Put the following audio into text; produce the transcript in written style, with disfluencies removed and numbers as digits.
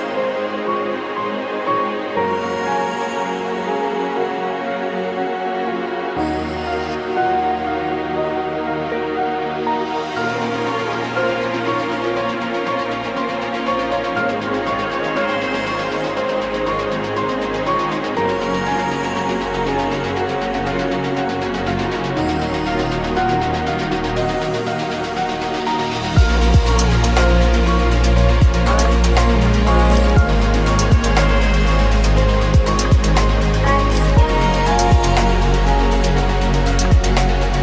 (no speech)